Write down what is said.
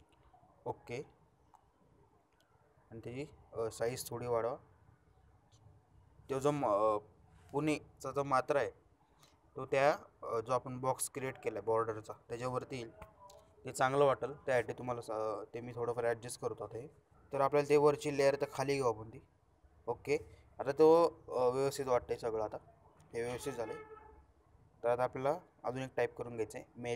Okay आणि त्याची size थोडी वाढवा. तो जो पुणेचा जो मात्रा आहे तो त्या जो आपण बॉक्स क्रिएट केला आहे बॉर्डरचा त्याच्यावरती येईल, ते चांगलं वाटेल. त्यासाठी तुम्हाला ते मी थोडंफार ॲडजस्ट करतो आता. हे तर आपल्याला ते वरची लेअर तर खाली घेऊ आपण ती. ओके आता तो व्यवस्थित वाटतं आहे सगळं. आता हे व्यवस्थित झालं. तर आता आपल्याला अजून एक टाईप करून घ्यायचं आहे